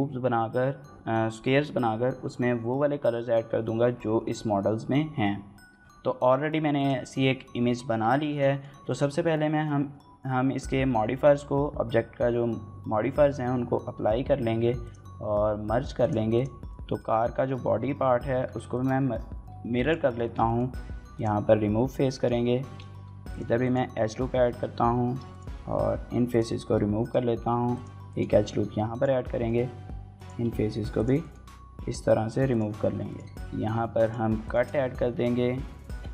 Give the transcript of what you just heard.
Cubes बनाकर squares बनाकर उसमें वो वाले कलर्स ऐड कर दूंगा जो इस मॉडल्स में हैं। तो ऑलरेडी मैंने ऐसी एक इमेज बना ली है। तो सबसे पहले हम इसके मॉडिफायर्स को, ऑब्जेक्ट का जो मॉडिफायर्स हैं उनको अप्लाई कर लेंगे और मर्ज कर लेंगे। तो कार का जो बॉडी पार्ट है उसको मैं मिरर कर लेता हूँ। यहाँ पर रिमूव फेस करेंगे, इधर भी मैं एच लूप ऐड करता हूँ और इन फेसेस को रिमूव कर लेता हूँ। एक एच लूप यहाँ पर ऐड करेंगे, इन फेसेस को भी इस तरह से रिमूव कर लेंगे। यहाँ पर हम कट ऐड कर देंगे